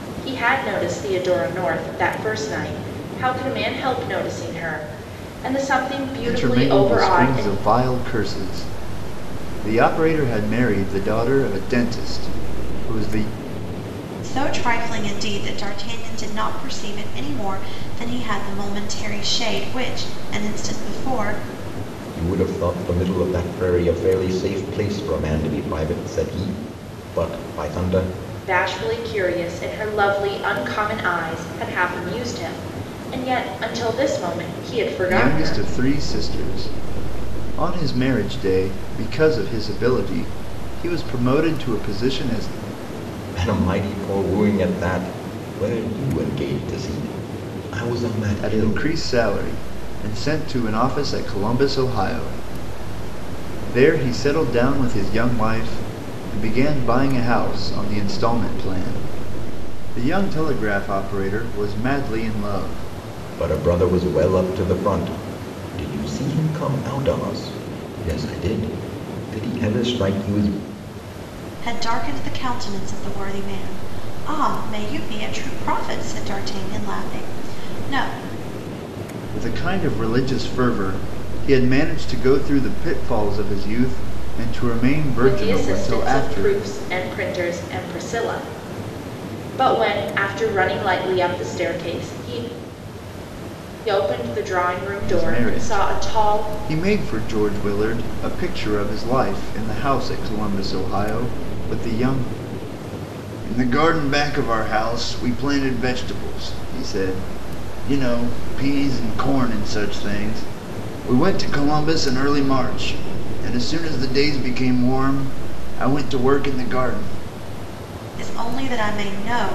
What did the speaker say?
He had noticed Theodora North that first night. How could a man help noticing her? And the something beautifully overawed and of vile curses. The operator had married the daughter of a dentist, who was the... So trifling indeed that D'Artagnan did not perceive it any more than he had the momentary shade which, an instant before... You would have thought the middle of that prairie a fairly safe place for a man to be private, said he. But, by thunder... Bashfully curious, and her lovely, uncommon eyes had half amused him. And yet, until this moment, he had forgotten her. The youngest of 3 sisters. On his marriage day, because of his ability, he was promoted to a position as... And a mighty poor wooing at that. Where you engaged to see me? I was on that at an increased salary, and sent to an office at Columbus, Ohio. There he settled down with his young wife, and began buying a house on the installment plan. The young telegraph operator was madly in love. But her brother was well up to the front. Did you see him come out on us? Yes, I did. Did he ever strike you as... Had darkened the countenance of the worthy man. Ah, may you be a true prophet, said D'Artagnan, laughing. No. With a kind of religious fervor, he had managed to go through the pitfalls of his youth and to remain virginal until after... With the assistance of proofs and printers and Priscilla. But when, after running lightly up the staircase, he opened the drawing-room door and saw a tall... He made for George Willard a picture of his life in the house at Columbus, Ohio, with the young... In the garden back of our house, we planted vegetables, he said. You know, peas and corn and such things. We went to Columbus in early March, and as soon as the days became warm, I went to work in the garden. It's only that I may know